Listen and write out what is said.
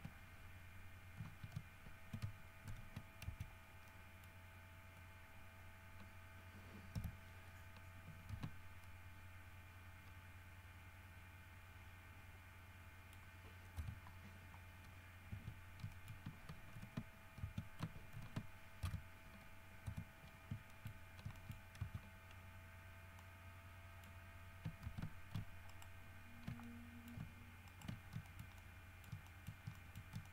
(no speech)